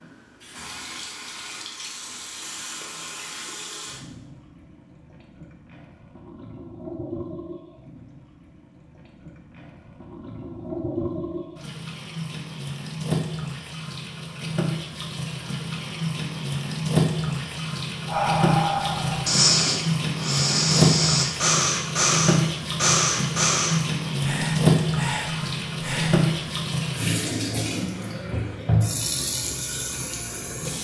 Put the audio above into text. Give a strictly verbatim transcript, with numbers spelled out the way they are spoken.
(no speech)